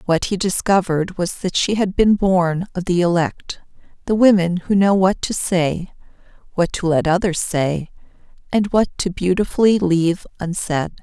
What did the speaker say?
What he discovered was that she had been born of the elect, the women who know what to say, what to let others say, and what to beautifully leave unsaid.